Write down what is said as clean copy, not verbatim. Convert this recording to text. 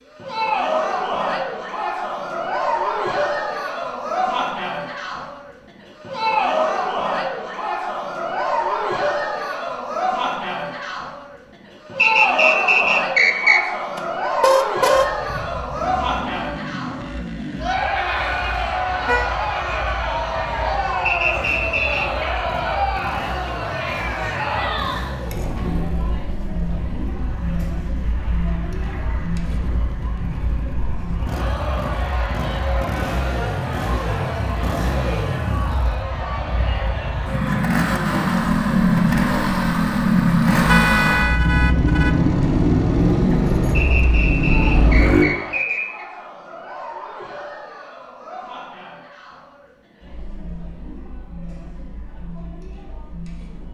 (no speech)